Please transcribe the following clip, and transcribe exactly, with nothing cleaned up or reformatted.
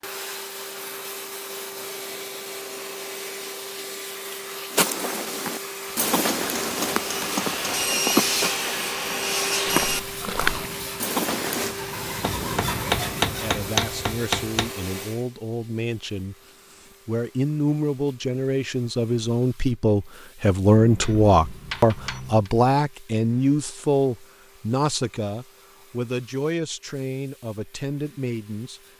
At a vast nursery in an old, old mansion where innumerable generations of his own people have learned to walk. A black and youthful Nausicaa with a joyous train of attendant maidens